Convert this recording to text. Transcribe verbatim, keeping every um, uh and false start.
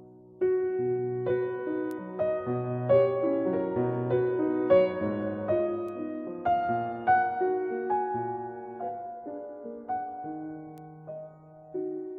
(no speech)